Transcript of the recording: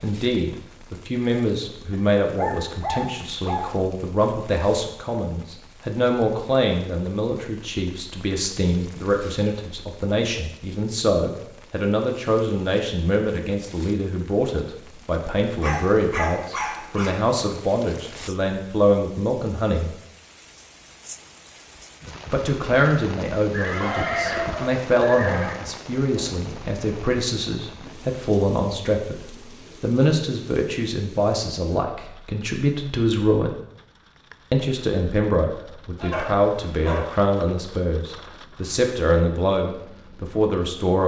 Indeed, the few members who made up what was contemptuously called the rump of the House of Commons had no more claim than the military chiefs to be esteemed the representatives of the nation. Even so, had another chosen nation murmured against the leader who brought it, by painful and dreary paths, from the house of bondage to the land flowing with milk and honey. But to Clarendon they owed no allegiance, and they fell on him as furiously as their predecessors had fallen on Strafford. The minister's virtues and vices alike contributed to his ruin. Manchester and Pembroke would be proud to bear the crown and the spurs, the sceptre and the globe, before the restorer